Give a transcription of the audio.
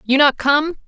You not come?